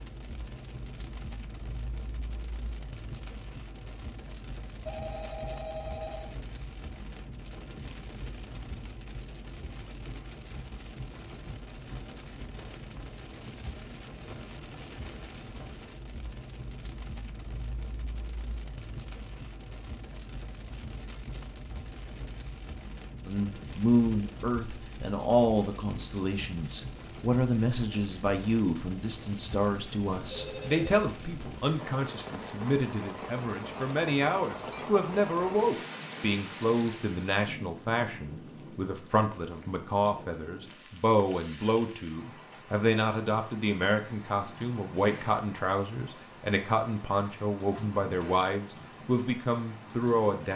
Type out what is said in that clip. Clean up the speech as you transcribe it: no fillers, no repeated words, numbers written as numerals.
Moon, Earth, and all the constellations. What are the messages by you from distant stars to us? They tell of people unconsciously submitted to this hemorrhage for many hours, who have never awoke, being clothed in the national fashion, with a frontlet of macaw feathers, bow and blow tube. Have they not adopted the American costume of white cotton trousers and a cotton poncho woven by their wives, who have become thoroughly